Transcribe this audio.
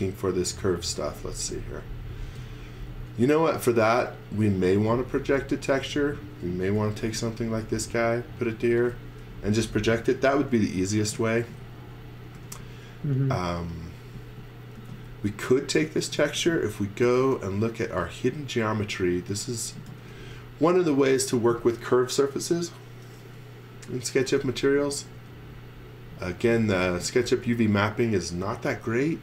for this curve stuff. Let's see here. You know what, for that, we may want to project a texture. We may want to take something like this guy, put it here, and just project it. That would be the easiest way. We could take this texture if we go and look at our hidden geometry. This is one of the ways to work with curved surfaces in SketchUp materials. Again, the SketchUp UV mapping is not that great.